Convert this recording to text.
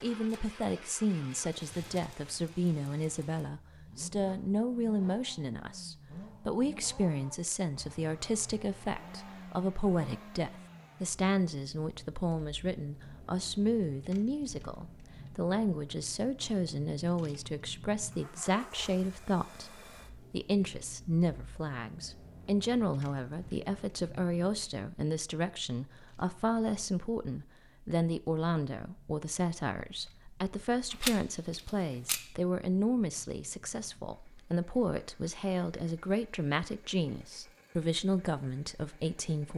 Even the pathetic scenes, such as the death of Zerbino and Isabella, stir no real emotion in us, but we experience a sense of the artistic effect of a poetic death. The stanzas in which the poem is written are smooth and musical. The language is so chosen as always to express the exact shade of thought. The interest never flags. In general, however, the efforts of Ariosto in this direction are far less important than the Orlando or the satires. At the first appearance of his plays, they were enormously successful, and the poet was hailed as a great dramatic genius. Provisional Government of 1840.